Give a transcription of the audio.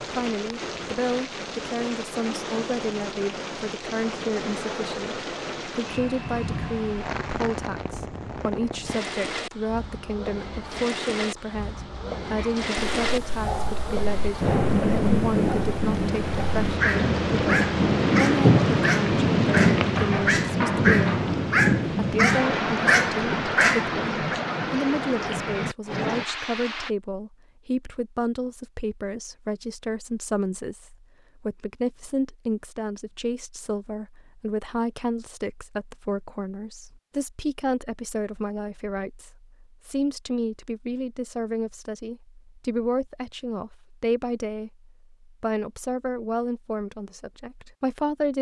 Finally, the bill, declaring the sums already levied for the current year insufficient, concluded by decreeing a poll tax on each subject throughout the kingdom of 4 shillings per head, adding that a double tax would be levied on everyone who did not take the fresh air of the bill. One end of the Crown Chamber of the Lords was the rear, at the other was sitting Wigwam. In the middle of the space was a large covered table, heaped with bundles of papers, registers and summonses, with magnificent inkstands of chased silver, and with high candlesticks at the 4 corners. This piquant episode of my life, he writes, seems to me to be really deserving of study, to be worth etching off, day by day, by an observer well informed on the subject. My father did